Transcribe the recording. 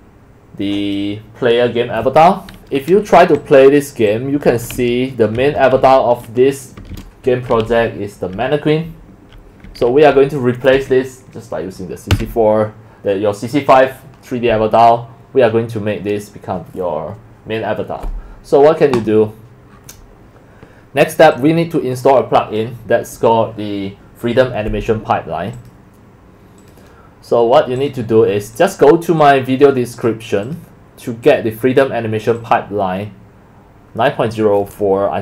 the player game avatar. If you try to play this game, you can see the main avatar of this game project is the mannequin. So we are going to replace this just by using the CC4, your CC5 3D avatar. We are going to make this become your main avatar. So what can you do? Next step, we need to install a plugin that's called the Freedom Animation Pipeline. So what you need to do is just go to my video description to get the Freedom Animation Pipeline 9.04.